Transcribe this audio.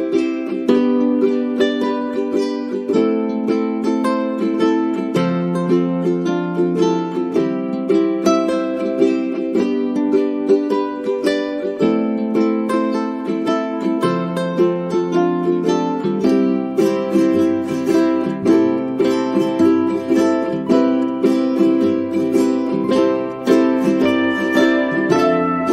(no speech)